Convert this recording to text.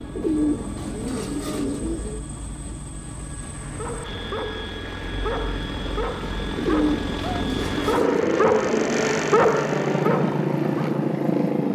(no speech)